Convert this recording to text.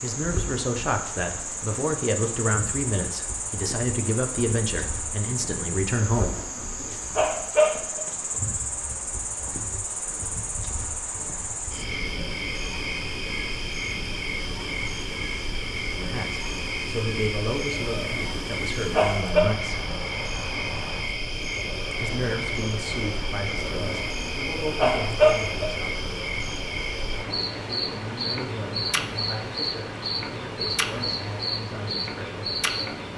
His nerves were so shocked that, before he had looked around 3 minutes, he decided to give up the adventure and instantly return home. So he gave a low whistle that was heard only by the mice. His nerves being soothed by his throat,